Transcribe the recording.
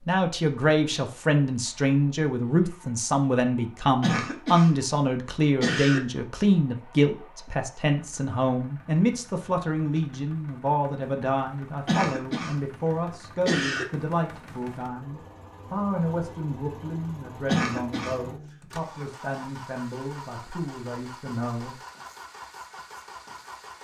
Now to your grave shall friend and stranger with ruth and son will then become, undishonoured, clear of danger, clean of guilt, past hence and home. And midst the fluttering legion of all that ever died, I follow, and before us goes the delightful guide. Far in a western Brooklyn, that dreaded long ago, the poplar standing tremble by pools I used to know.